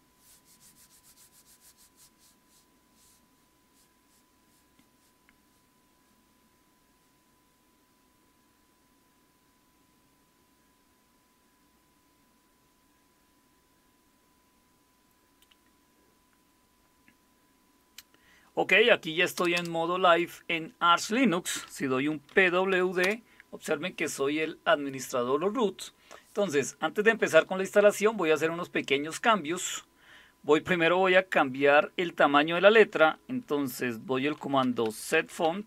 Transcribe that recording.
Ok, aquí ya estoy en modo live en Arch Linux. Si doy un pwd, observen que soy el administrador o root. Entonces, antes de empezar con la instalación, voy a hacer unos pequeños cambios. Primero voy a cambiar el tamaño de la letra. Entonces, doy el comando set font